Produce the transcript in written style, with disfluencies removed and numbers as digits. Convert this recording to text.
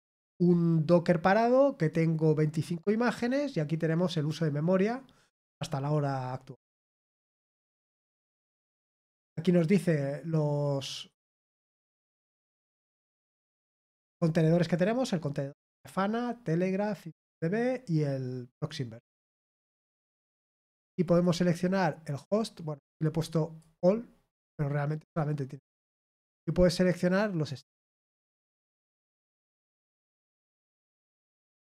un Docker parado que tengo 25 imágenes y aquí tenemos el uso de memoria hasta la hora actual. Aquí nos dice los contenedores que tenemos, el contenedor de Grafana, Telegraph, DB y el Proxyverse. Y podemos seleccionar el host, bueno, le he puesto all, pero realmente solamente tiene. Y puedes seleccionar los estilos.